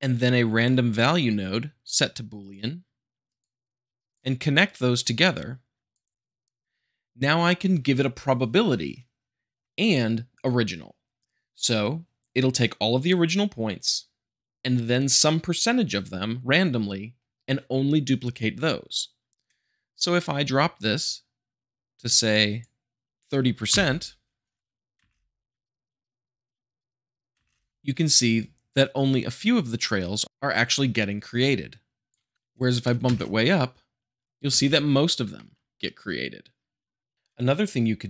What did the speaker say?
and then a random value node set to Boolean, and connect those together. Now I can give it a probability and original. So it'll take all of the original points and then some percentage of them randomly and only duplicate those. So if I drop this to say 30%, you can see that only a few of the trails are actually getting created. Whereas if I bump it way up, you'll see that most of them get created. Another thing you could